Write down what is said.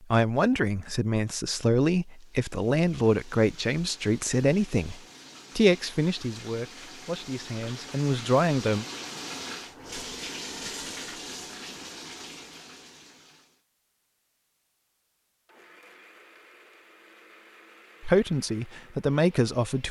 "I am wondering," said Manser slowly, "if the landlord at Great James Street said anything." T.X. finished his work, washed his hands, and was drying them. Potency that the makers offered to